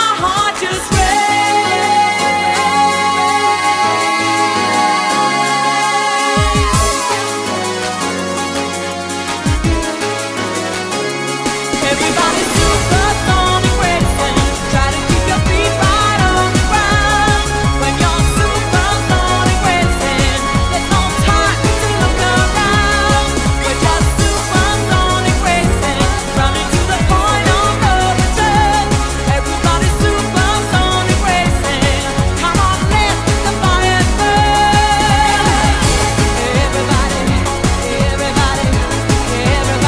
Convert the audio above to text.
(no speech)